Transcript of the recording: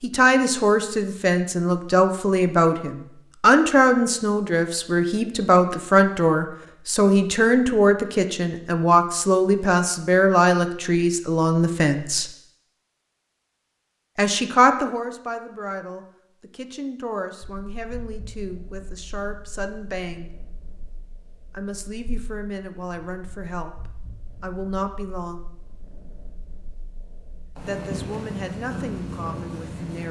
He tied his horse to the fence and looked doubtfully about him. Untrodden snowdrifts were heaped about the front door, so he turned toward the kitchen and walked slowly past the bare lilac trees along the fence. As she caught the horse by the bridle, the kitchen door swung heavily to with a sharp, sudden bang. "I must leave you for a minute while I run for help. I will not be long." That this woman had nothing in common with the narrator